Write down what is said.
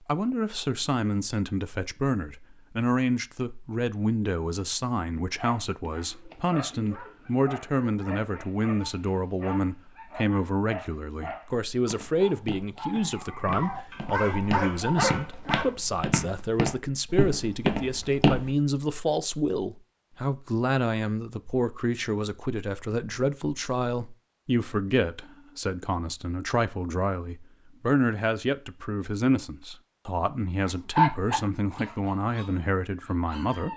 I wonder if Sir Simon sent him to fetch Bernard, and arranged the Red Window as a sign which house it was. Poniston, more determined than ever to win this adorable woman, came over regularly. Of course, he was afraid of being accused of the crime, although he knew he was innocent. But besides that, there was the conspiracy to get the estate by means of the false will. How glad I am that the poor creature was acquitted after that dreadful trial." "You forget," said Conniston, a trifle dryly, "Bernard has yet to prove his innocence. He is hot, and he has a temper something like the one I have inherited from my mother.